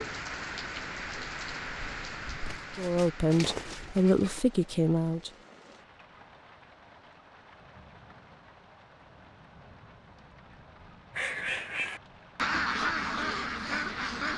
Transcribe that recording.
Door opened, and a little figure came out.